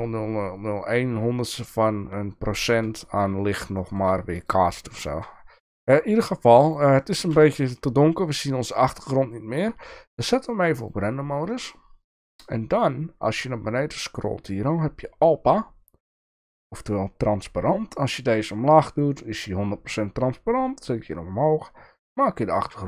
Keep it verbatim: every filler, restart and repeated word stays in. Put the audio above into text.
nul nul één honderdste van een procent aan licht nog maar weerkaatst of zo. Uh, in ieder geval, uh, het is een beetje te donker. We zien onze achtergrond niet meer. Dan zetten we hem even op render modus. En dan, als je naar beneden scrolt hier, dan heb je Alpha. Oftewel transparant. Als je deze omlaag doet, is hij honderd procent transparant. Zet je hem omhoog. Maak je de achtergrond